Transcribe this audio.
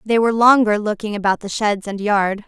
They were longer looking about the sheds and yard.